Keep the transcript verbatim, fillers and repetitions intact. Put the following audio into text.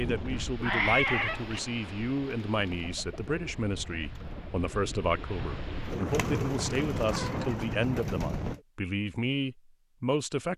that we shall be delighted to receive you and my niece at the British Ministry on the first of October, and hope that you will stay with us till the end of the month. Believe me, most effective.